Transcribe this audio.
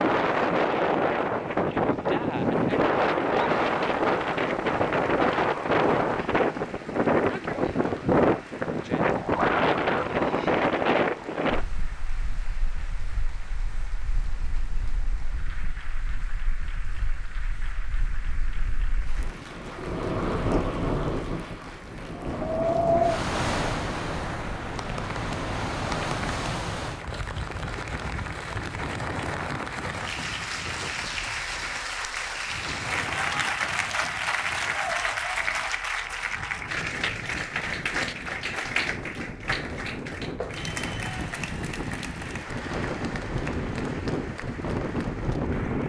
(no speech)